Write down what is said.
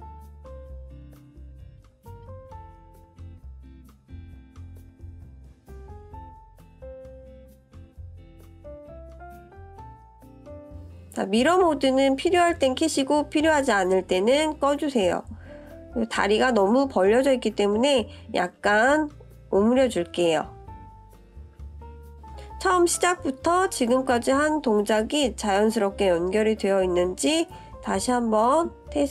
자, 미러 모드는 필요할 땐 켜시고 필요하지 않을 때는 꺼주세요. 다리가 너무 벌려져 있기 때문에 약간 오므려 줄게요. 처음 시작부터 지금까지 한 동작이 자연스럽게 연결이 되어 있는지 다시 한번 테스트